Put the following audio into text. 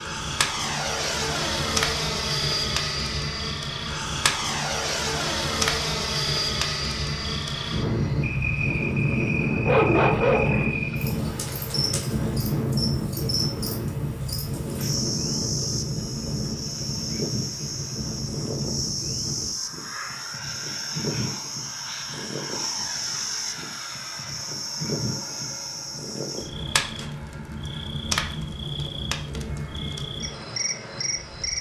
(no speech)